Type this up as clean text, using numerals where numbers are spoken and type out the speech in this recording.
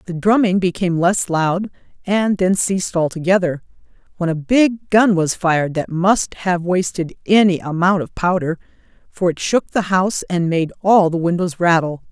The drumming became less loud and then ceased altogether. When a big gun was fired that must have wasted any amount of powder, for it shook the house and made all the windows rattle.